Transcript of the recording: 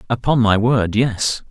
Upon my word, yes.